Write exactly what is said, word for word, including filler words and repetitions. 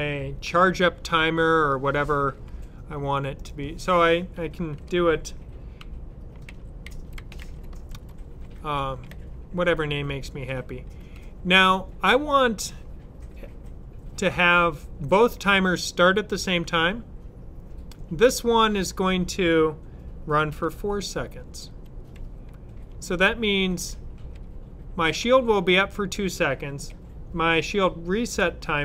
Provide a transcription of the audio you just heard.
a charge up timer or whatever I want it to be. So I, I can do it um, whatever name makes me happy. Now I want to have both timers start at the same time. This one is going to run for four seconds. So that means my shield will be up for two seconds. My shield reset time